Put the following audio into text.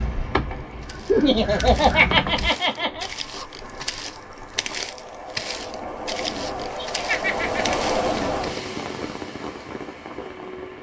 (no speech)